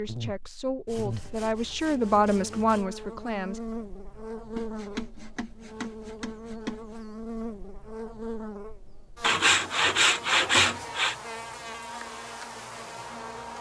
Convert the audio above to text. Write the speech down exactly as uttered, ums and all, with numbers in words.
check so old that I was sure the bottomest one was for clams.